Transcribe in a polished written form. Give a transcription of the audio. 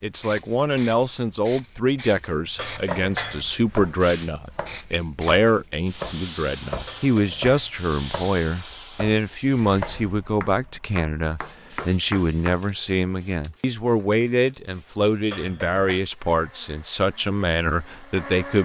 It's like one of Nelson's old three-deckers against a super dreadnought, and Blair ain't the dreadnought. He was just her employer, and in a few months he would go back to Canada, and she would never see him again. These were weighted and floated in various parts in such a manner that they could